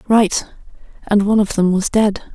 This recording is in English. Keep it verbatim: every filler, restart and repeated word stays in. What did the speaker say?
Right, and one of them was dead.